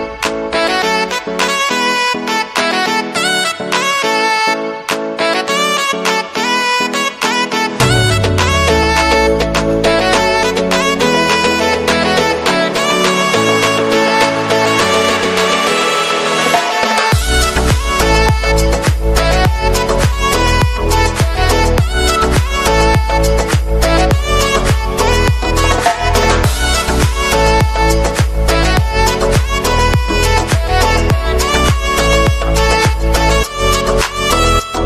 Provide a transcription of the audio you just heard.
(no speech)